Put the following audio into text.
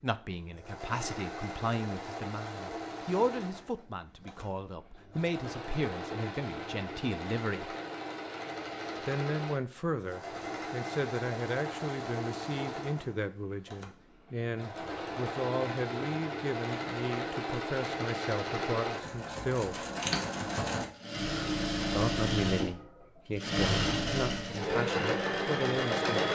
Not being in a capacity of complying with his demand, he ordered his footman to be called up, who made his appearance in a very genteel livery. Then men went further, and said that I had actually been received into that religion, and withal had leave given me to profess myself a Protestant still. God love you, Liddy, he exclaimed, not in a passion, but in earnestness.